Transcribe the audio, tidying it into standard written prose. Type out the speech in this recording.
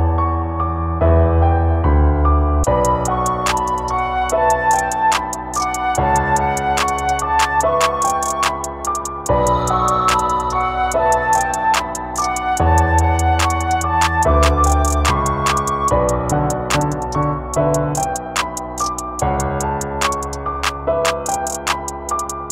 (no speech)